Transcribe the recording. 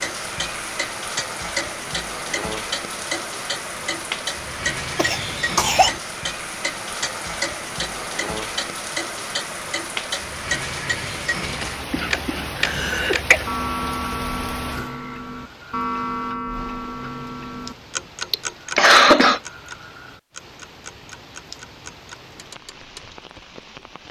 (no speech)